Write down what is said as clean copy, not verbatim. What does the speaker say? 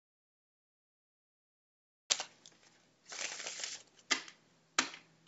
(no speech)